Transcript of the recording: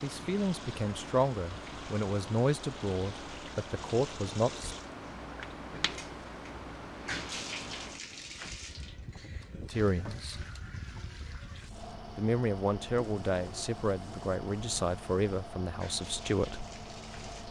His feelings became stronger when it was noised abroad that the court was not Tyrians. The memory of one terrible day separated the great regicide forever from the House of Stuart.